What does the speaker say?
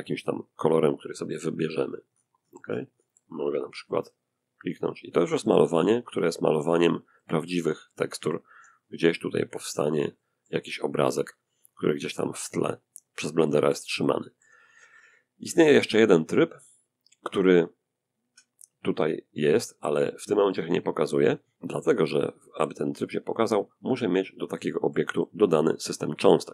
jakimś tam kolorem, który sobie wybierzemy. Okay? Mogę na przykład kliknąć. I to już jest malowanie, które jest malowaniem prawdziwych tekstur. Gdzieś tutaj powstanie jakiś obrazek, który gdzieś tam w tle przez Blendera jest trzymany. Istnieje jeszcze jeden tryb, który tutaj jest, ale w tym momencie nie pokazuję, dlatego że aby ten tryb się pokazał, muszę mieć do takiego obiektu dodany system cząstek.